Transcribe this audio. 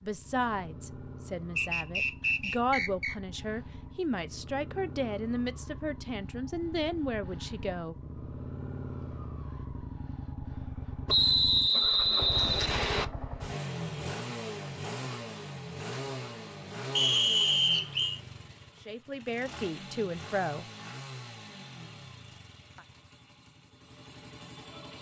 "Besides," said Miss Abbott, "God will punish her. He might strike her dead in the midst of her tantrums, and then where would she go?" Shapely bare feet to and fro.